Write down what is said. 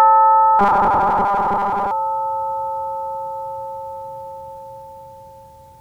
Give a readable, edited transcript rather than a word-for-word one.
(no speech)